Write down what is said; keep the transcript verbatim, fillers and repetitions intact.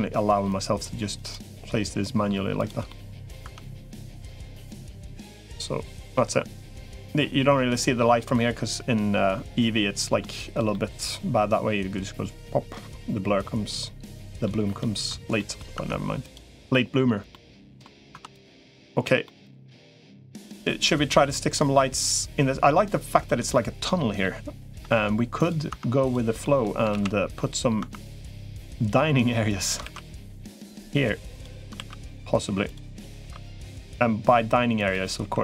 allowing myself to just place this manually like that. So that's it. You don't really see the light from here because in uh, Eevee it's like a little bit bad that way. It just goes pop, the blur comes, the bloom comes late. Oh, never mind. Late bloomer. Okay. It, should we try to stick some lights in this? I like the fact that it's like a tunnel here. Um, we could go with the flow and uh, put some dining areas here, possibly. And by dining areas, of course,